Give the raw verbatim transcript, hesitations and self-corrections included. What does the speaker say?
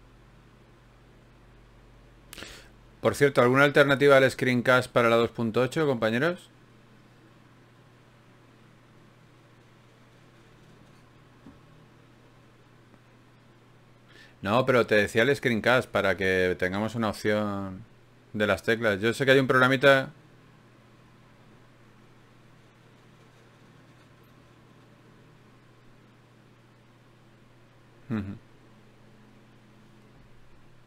Por cierto, ¿alguna alternativa al screencast para la dos punto ocho, compañeros? No, pero te decía el screencast para que tengamos una opción de las teclas. Yo sé que hay un programita... Uh-huh.